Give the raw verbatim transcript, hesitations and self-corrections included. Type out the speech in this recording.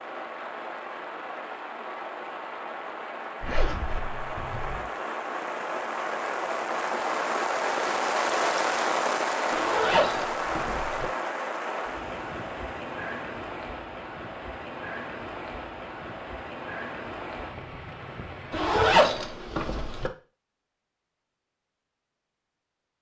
(no speech)